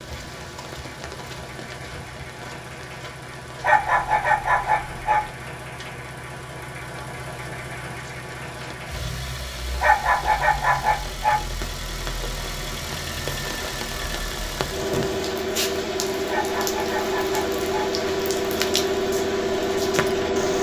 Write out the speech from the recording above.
(no speech)